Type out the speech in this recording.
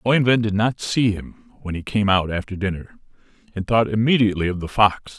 Oeyvind did not see him when he came out after dinner, and thought immediately of the fox.